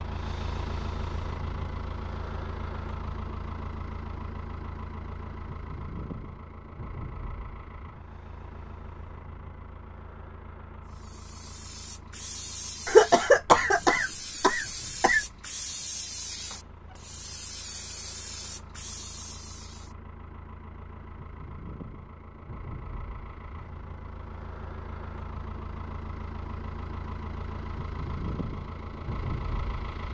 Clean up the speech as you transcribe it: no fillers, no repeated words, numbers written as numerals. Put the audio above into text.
(no speech)